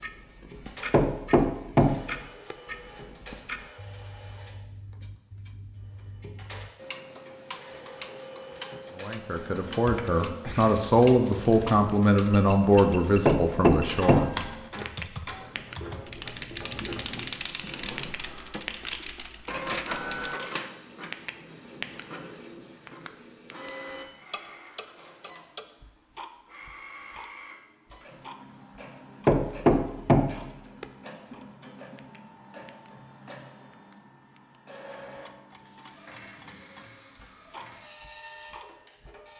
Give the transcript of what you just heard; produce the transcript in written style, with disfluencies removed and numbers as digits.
The anchor could afford her. Not a soul of the full complement of men on board were visible from the shore.